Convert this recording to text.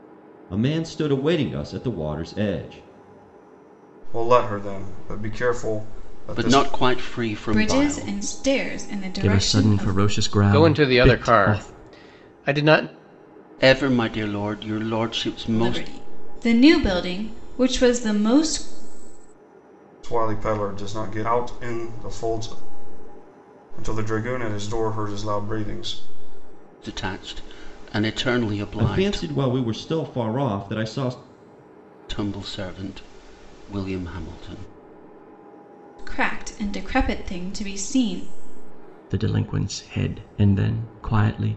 A man stood awaiting us at the water's edge. Well, let her then, but be careful. But not quite free from bridges bile. And stairs in the direction. Give a sudden ferocious growl. Go into the other car. Off. I did not. Ever, my dear lord, your lordship's most. Liberty. The new building, which was the most. Wily peddler does not get out in the folds until the dragoon at his door heard his loud breathings. Detached and eternally obliged. I fancied while we were still far off that I saw. Humble servant, William Hamilton. Cracked and decrepit thing to be seen. The delinquent's head, and then, quietly,